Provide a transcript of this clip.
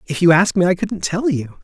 If you ask me, I couldn't tell you.